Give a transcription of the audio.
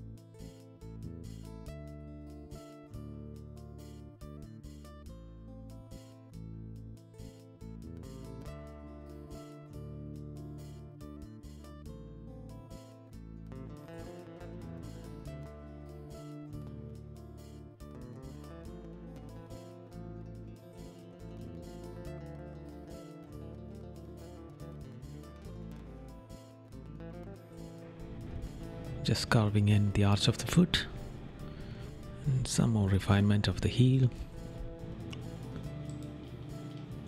Just carving in the arch of the foot and some more refinement of the heel.